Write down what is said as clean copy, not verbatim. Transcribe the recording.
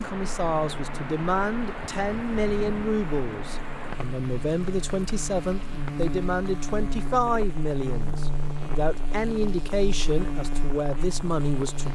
Commissars was to demand 10 million rubles, and on November the 27th they demanded 25 millions, without any indication as to where this money was to